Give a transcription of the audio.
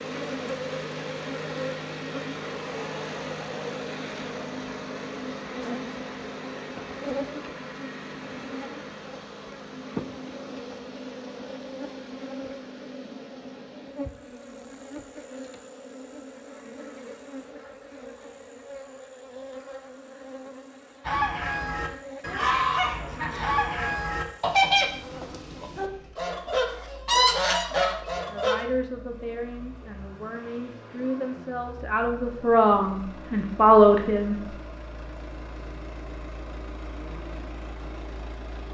The riders of the barons and the wormies threw themselves out of the throng and followed him.